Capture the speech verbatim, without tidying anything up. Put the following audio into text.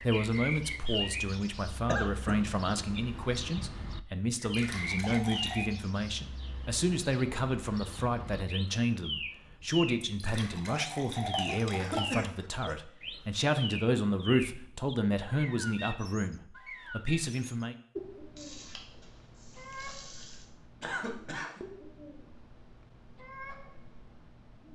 There was a moment's pause during which my father refrained from asking any questions, and Mister Lincoln was in no mood to give information. As soon as they recovered from the fright that had enchained them, Shoreditch and Paddington rushed forth into the area in front of the turret, and shouting to those on the roof, told them that Herne was in the upper room. A piece of information...